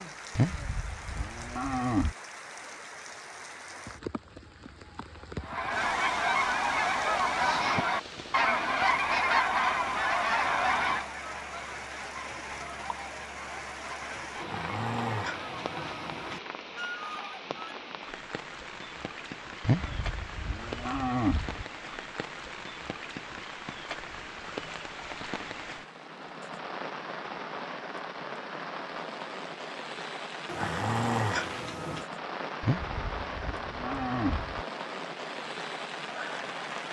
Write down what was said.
(no speech)